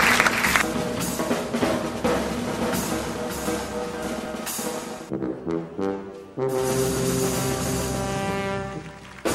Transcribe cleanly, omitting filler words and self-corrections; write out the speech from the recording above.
(no speech)